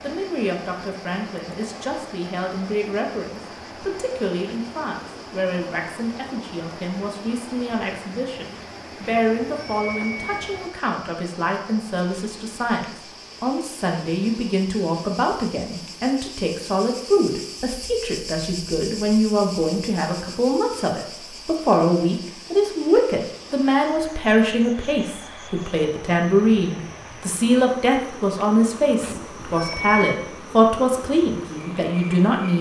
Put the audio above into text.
The memory of Dr. Franklin is justly held in great reverence, particularly in France, where a waxen effigy of him was recently on exhibition, bearing the following touching account of his life and services to science. On Sunday you begin to walk about again, and to take solid food. A sea trip does you good when you are going to have a couple of months of it. But for a week, it is wicked. The man was perishing apace, who played the tambourine. The seal of death was on his face. 'Twas pallid, for 'twas clean, that you do not need